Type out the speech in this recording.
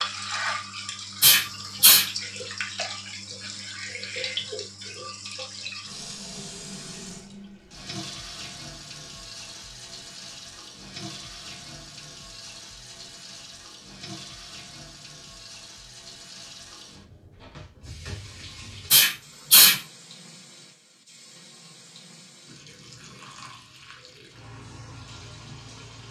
(no speech)